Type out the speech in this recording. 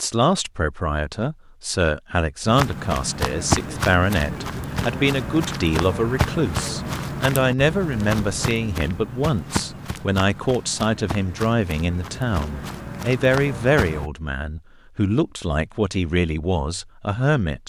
Its last proprietor, Sir Alexander Carstairs, 6th Baronet, had been a good deal of a recluse, and I never remember seeing him but once, when I caught sight of him driving in the town, a very, very old man, who looked like what he really was, a hermit.